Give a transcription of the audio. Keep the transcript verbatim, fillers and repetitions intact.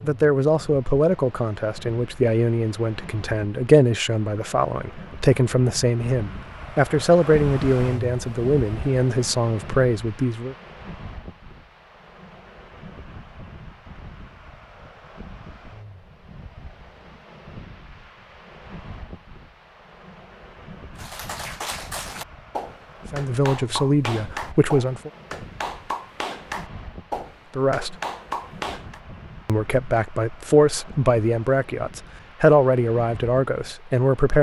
that there was also a poetical contest in which the Ionians went to contend, again is shown by the following, taken from the same hymn. After celebrating the Delian dance of the women, he ends his song of praise with these verses. Found the village of Soligia, which was unfortunate. The rest were kept back by force by the Ambraciots, had already arrived at Argos, and were prepared